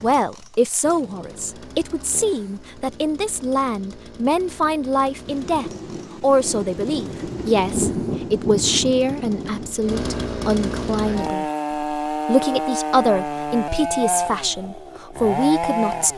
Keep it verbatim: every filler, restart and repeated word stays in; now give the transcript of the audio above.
Well, if so, Horus, it would seem that in this land, men find life in death, or so they believe. Yes, it was sheer and absolute, unclimbable. Looking at each other in piteous fashion, for we could not